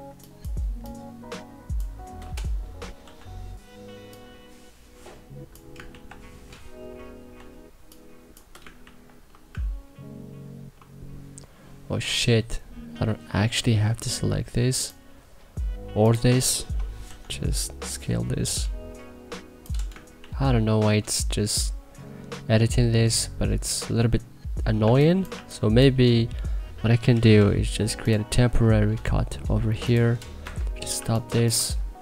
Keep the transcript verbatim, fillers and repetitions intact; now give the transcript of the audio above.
Oh shit, I don't actually have to select this or this, just scale this. I don't know why it's just editing this, but it's a little bit annoying. So maybe what I can do is just create a temporary cut over here, just stop this,